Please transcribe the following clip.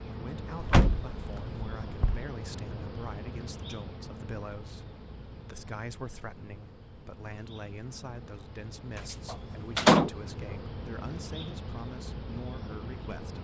I went out on the platform where I could barely stand upright against the jolts of the billows. The skies were threatening, but land lay inside those dense mists, and we had to escape. Neither unsay his promise nor her request.